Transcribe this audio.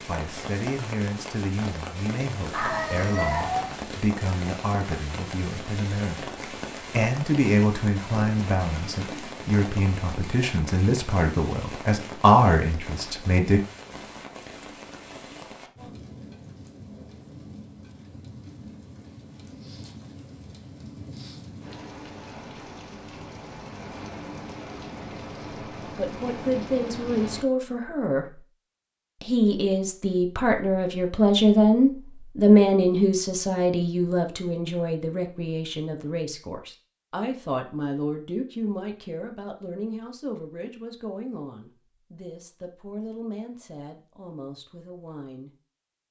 By steady adherence to the Union we may hope, ere long, to become the arbiter of Europe in America, and to be able to incline the balance of European competitions in this part of the world as our interests may dictate. But what good things were in store for her? He is the partner of your pleasure, then? The man in whose society you love to enjoy the recreation of the racecourse? I thought, my Lord Duke, you might care about learning how Silverbridge was going on. This the poor little man said, almost with a whine.